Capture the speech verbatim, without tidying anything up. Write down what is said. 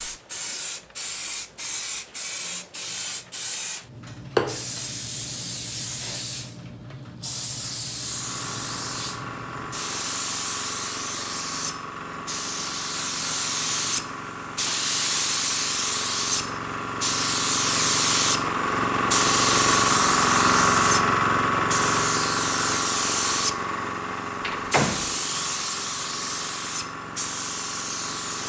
(no speech)